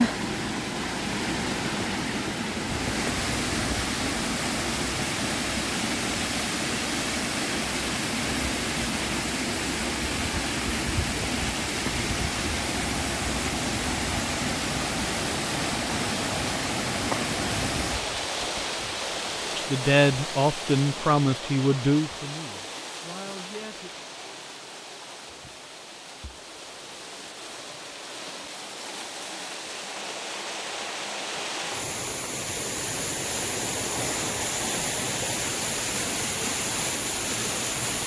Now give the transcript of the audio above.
The dead often promised he would do for me, while yet